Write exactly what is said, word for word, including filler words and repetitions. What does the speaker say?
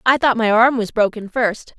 I thought my arm was broken first.